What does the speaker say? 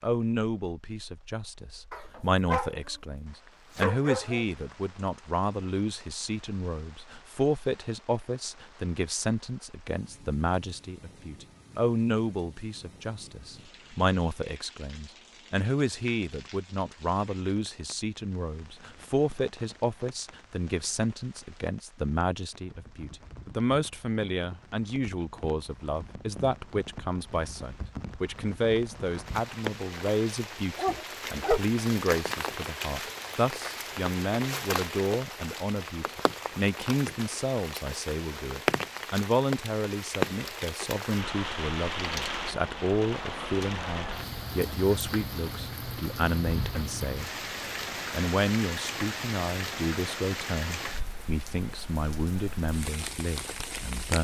"O noble piece of justice," mine author exclaims, "and who is he that would not rather lose his seat and robes, forfeit his office, than give sentence against the majesty of beauty?" "O noble piece of justice," mine author exclaims, "and who is he that would not rather lose his seat and robes, forfeit his office, than give sentence against the majesty of beauty?" But the most familiar and usual cause of love is that which comes by sight, which conveys those admirable rays of beauty and pleasing graces to the heart. Thus young men will adore and honor beauty. Nay, kings themselves, I say, will do it, and voluntarily submit their sovereignty to a lovely woman, at all of feeling how yet your sweet looks do animate and say. And when your streaking eyes do this way turn, methinks my wounded members live and burn.